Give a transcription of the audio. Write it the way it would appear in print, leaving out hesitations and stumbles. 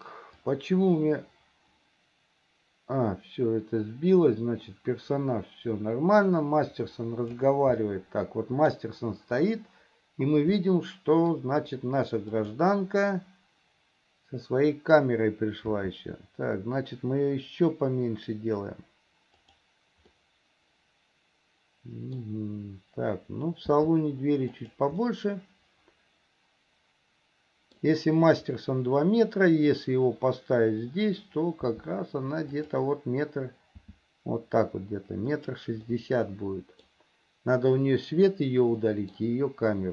Почему у меня... все это сбилось, значит, персонаж, все нормально. Мастерсон разговаривает. Так, вот Мастерсон стоит, и мы видим, что, значит, наша гражданка со своей камерой пришла еще. Так, значит, мы ее еще поменьше делаем. Так, ну, в салоне двери чуть побольше. Если Мастерсон 2 метра, если его поставить здесь, то как раз она где-то вот метр, вот так вот где-то, 1,60 м будет. Надо у нее свет ее удалить и ее камеру.